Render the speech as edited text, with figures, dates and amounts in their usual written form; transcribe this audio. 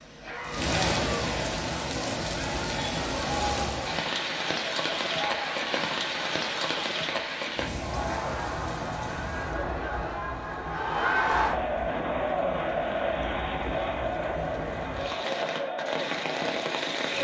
(no speech)